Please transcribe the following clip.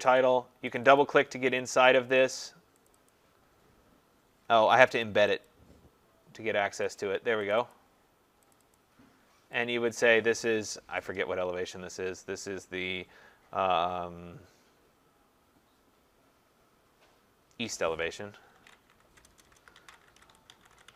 title. You can double click to get inside of this. Oh, I have to embed it to get access to it. There we go. And you would say this is, I forget what elevation this is. This is the east elevation.